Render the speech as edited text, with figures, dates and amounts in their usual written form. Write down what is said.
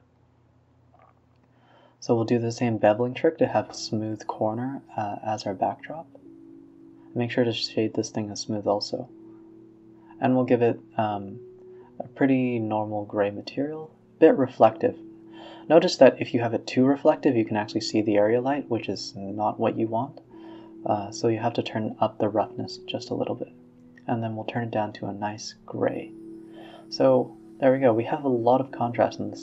So we'll do the same beveling trick to have a smooth corner as our backdrop. Make sure to shade this thing as smooth also. And we'll give it a pretty normal gray material, a bit reflective. Notice that if you have it too reflective, you can actually see the area light, which is not what you want. So you have to turn up the roughness just a little bit. And then we'll turn it down to a nice gray. So there we go, we have a lot of contrast in this